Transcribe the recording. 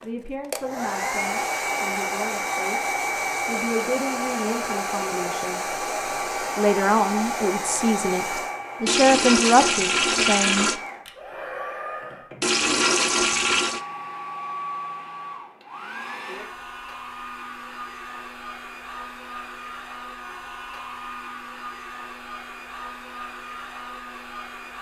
The appearance of a mannequin and his limit face would be a good ingredient in a combination. Later on, it would season it. The sheriff interrupted, saying,